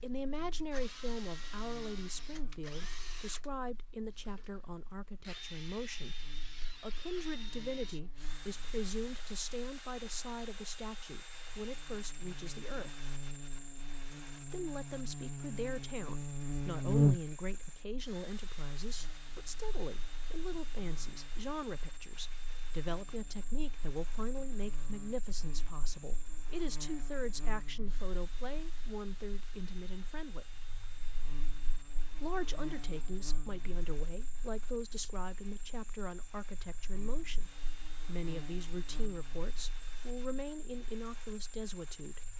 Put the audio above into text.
In the imaginary film of Our Lady Springfield, described in the chapter on Architecture in Motion, a kindred divinity is presumed to stand by the side of the statue when it first reaches the earth. Then let them speak for their town, not only in great occasional enterprises, but steadily in little fancies, genre pictures, developing a technique that will finally make magnificence possible. It is 2/3 action photoplay, 1/3 intimate and friendly. Large undertakings might be underway, like those described in the chapter on Architecture in Motion. Many of these routine reports will remain in innocuous desuetude,